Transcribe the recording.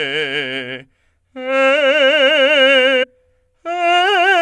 (no speech)